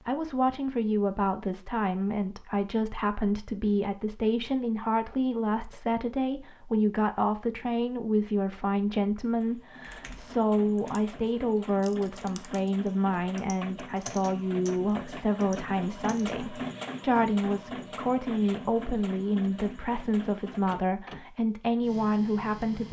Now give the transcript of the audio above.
I was watching for you about this time, and I just happened to be at the station in Hartley last Saturday when you got off the train with your fine gentleman, so I stayed over with some friends of mine and I saw you several times Sunday. Jardine was courting me openly in the presence of his mother, and anyone who happened to